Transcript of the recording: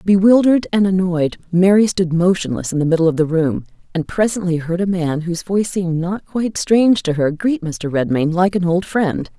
Bewildered and annoyed, Mary stood motionless in the middle of the room, and presently heard a man whose voice seemed not quite strange to her greet Mr. Redmain like an old friend.